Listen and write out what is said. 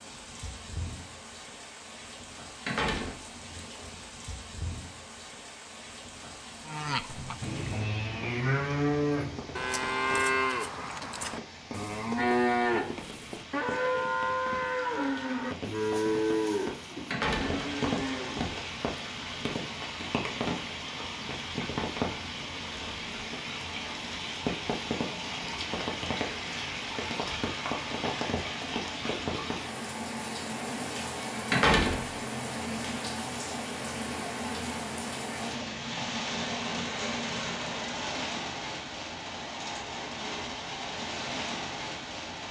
(no speech)